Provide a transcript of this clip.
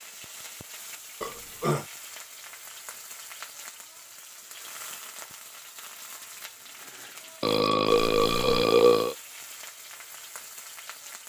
(no speech)